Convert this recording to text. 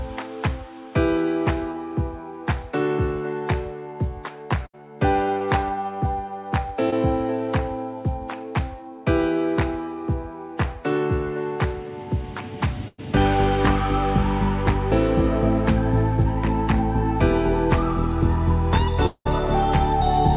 (no speech)